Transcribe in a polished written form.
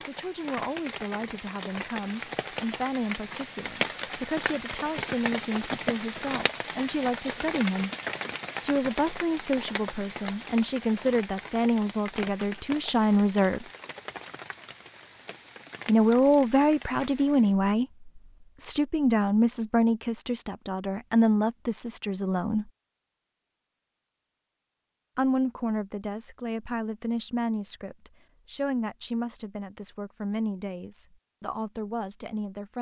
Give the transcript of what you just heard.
The children were always delighted to have him come, and Fanny in particular, because she had a talent for making people herself, and she liked to study him. She was a bustling, sociable person, and she considered that Fanny was altogether too shy and reserved. "You know, we're all very proud of you anyway." Stooping down, Mrs. Burney kissed her stepdaughter and then left the sisters alone. On one corner of the desk lay a pile of finished manuscript, showing that she must have been at this work for many days. The author was, to any of their friends,